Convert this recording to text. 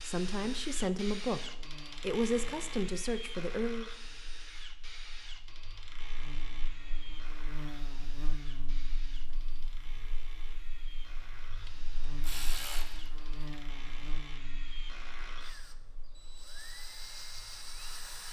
Sometimes she sent him a book. It was his custom to search for the early...